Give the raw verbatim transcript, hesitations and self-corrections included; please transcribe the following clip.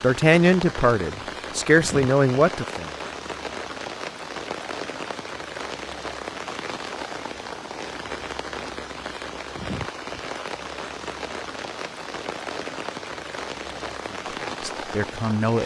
D'Artagnan departed, scarcely knowing what to think. There come no